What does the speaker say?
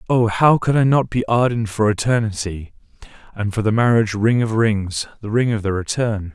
Oh, how could I not be ardent for eternity, and for the marriage ring of rings, the ring of the return?